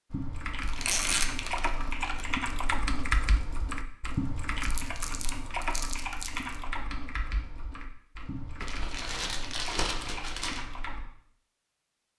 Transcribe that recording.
(no speech)